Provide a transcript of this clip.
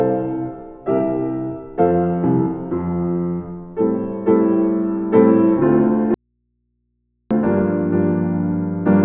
(no speech)